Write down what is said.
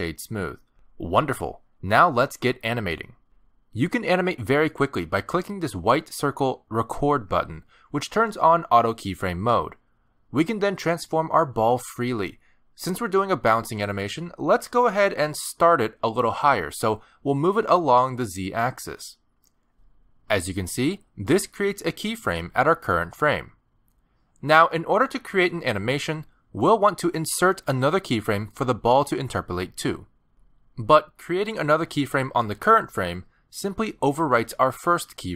stayed smooth. Wonderful. Now let's get animating. You can animate very quickly by clicking this white circle record button, which turns on auto keyframe mode. We can then transform our ball freely. Since we're doing a bouncing animation, let's go ahead and start it a little higher, so we'll move it along the Z-axis. As you can see, this creates a keyframe at our current frame. Now, in order to create an animation, we'll want to insert another keyframe for the ball to interpolate to. But creating another keyframe on the current frame simply overwrites our first keyframe.